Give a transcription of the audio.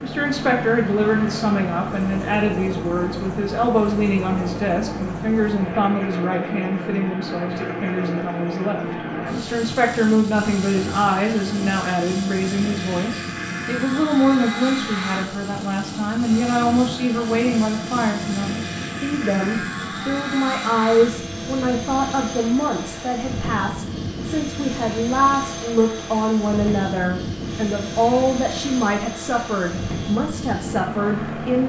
Mr. Inspector had delivered his summing up, and had added these words, with his elbows leaning on his desk, and the fingers and thumb of his right hand fitting themselves to the fingers and thumb of his left. Mr. Inspector moved nothing but his eyes, as he now added, raising his voice. "It was little more than a glimpse we had of her that last time, and yet I almost see her waiting by the fire tonight." See them filled my eyes when I thought of the months that had passed since we had last looked on one another, and of all that she might have suffered, must have suffered, in